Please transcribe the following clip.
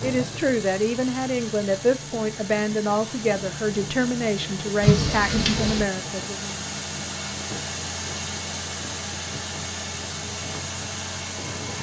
It is true that even had England at this point abandoned altogether her determination to raise taxes in America,